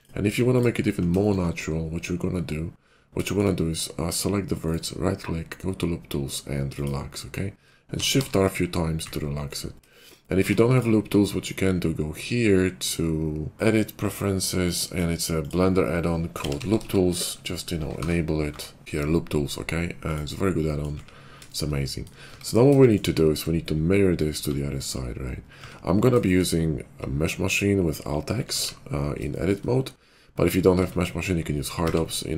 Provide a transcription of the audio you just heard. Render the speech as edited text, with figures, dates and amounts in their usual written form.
And if you want to make it even more natural, what you want to do is select the verts, right click, go to loop tools and relax, okay? And shift R a few times to relax it. And if you don't have loop tools, what you can do, go here to edit preferences, and it's a Blender add-on called loop tools. Just, enable it here, loop tools, okay? It's a very good add-on. It's amazing. So now what we need to do is we need to mirror this to the other side, right? I'm going to be using a Mesh Machine with Alt X in edit mode. But if you don't have Mesh Machine, you can use Hardops in